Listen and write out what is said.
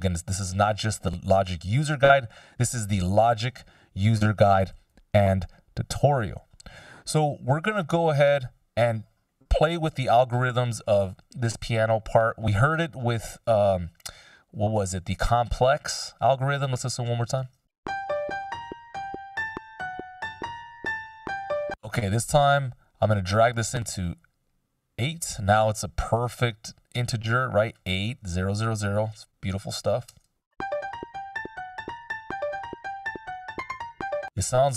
Again, this is not just the Logic user guide. This is the Logic user guide and tutorial. So we're going to go ahead and play with the algorithms of this piano part. We heard it with, what was it? The complex algorithm. Let's listen one more time. Okay, this time I'm going to drag this into 8. Now it's a perfect integer, right? 8, 0, 0, 0. It's beautiful stuff. It sounds